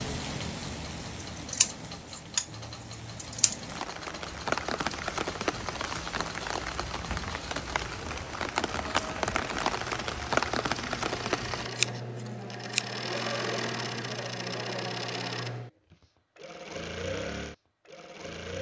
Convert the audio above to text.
(no speech)